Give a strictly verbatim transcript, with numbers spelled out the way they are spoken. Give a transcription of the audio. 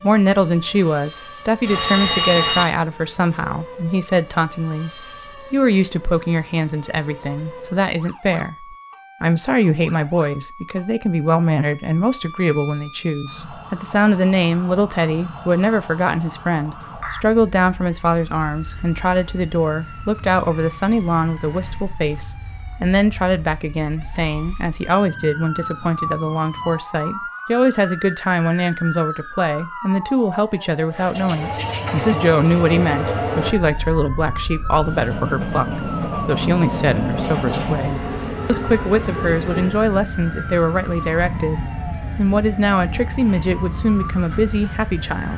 More nettled than she was, Steffi determined to get a cry out of her somehow, and he said tauntingly, "You are used to poking your hands into everything, so that isn't fair. I'm sorry you hate my boys, because they can be well-mannered and most agreeable when they choose." At the sound of the name, little Teddy, who had never forgotten his friend, struggled down from his father's arms and trotted to the door, looked out over the sunny lawn with a wistful face, and then trotted back again, saying, as he always did when disappointed at the longed-for sight, "She always has a good time when Nan comes over to play, and the two will help each other without knowing it." Missus Joe knew what he meant, but she liked her little black sheep all the better for her pluck, though she only said in her soberest way, "Those quick wits of hers would enjoy lessons if they were rightly directed, and what is now a tricksy midget would soon become a busy, happy child."